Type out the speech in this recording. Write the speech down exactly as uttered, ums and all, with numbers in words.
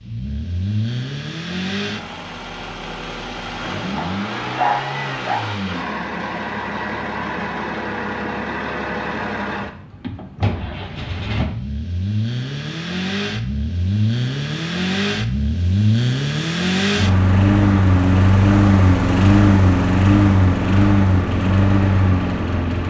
(no speech)